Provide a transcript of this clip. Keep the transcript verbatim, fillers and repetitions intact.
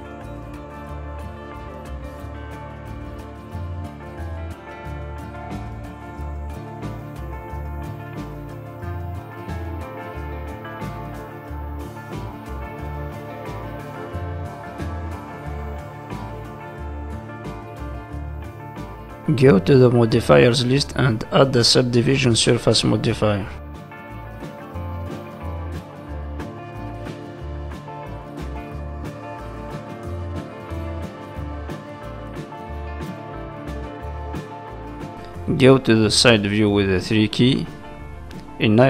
Go to the modifiers list and add the subdivision surface modifier. Go to the side view with the three key, enable